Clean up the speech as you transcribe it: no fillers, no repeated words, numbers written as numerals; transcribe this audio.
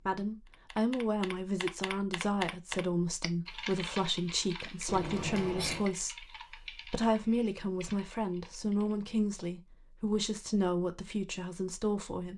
"Madam, I am aware my visits are undesired," said Ormiston, with a flushing cheek and slightly tremulous voice, "but I have merely come with my friend, Sir Norman Kingsley, who wishes to know what the future has in store for him."